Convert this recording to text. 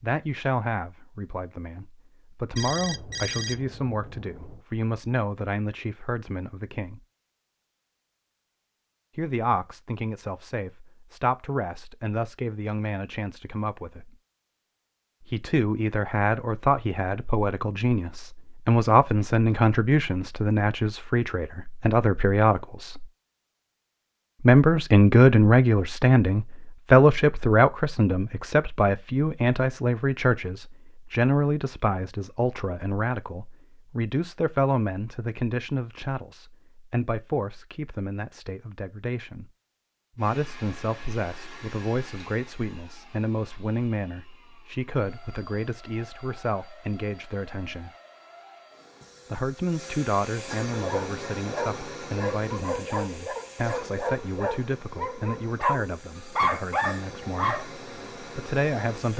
"That you shall have," replied the man, "but tomorrow I shall give you some work to do, for you must know that I am the chief herdsman of the king." Here the ox, thinking itself safe, stopped to rest, and thus gave the young man a chance to come up with it. He too either had or thought he had poetical genius, and was often sending contributions to the Natchez Free Trader and other periodicals. Members in good and regular standing, fellowship throughout Christendom except by a few anti-slavery churches, generally despised as ultra and radical, reduce their fellow men to the condition of chattels, and by force keep them in that state of degradation. Modest and self-possessed, with a voice of great sweetness and a most winning manner, she could, with the greatest ease to herself, engage their attention. The herdsman's 2 daughters and their mother were sitting at supper, and inviting him to join them. "Tasks I set you were too difficult, and that you were tired of them," said the herdsman next morning. "But today I have something